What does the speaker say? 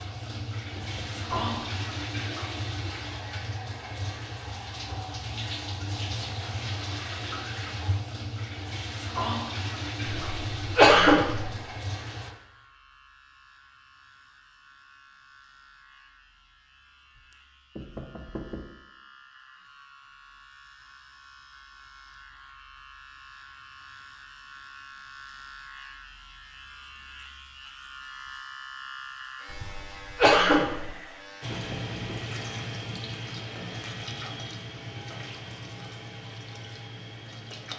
(no speech)